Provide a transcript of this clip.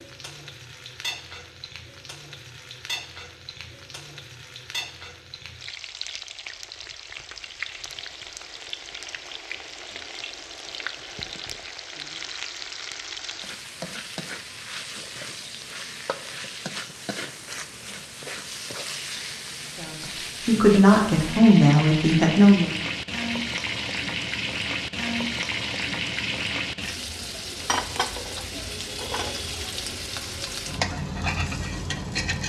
He could not get home now if he had known it.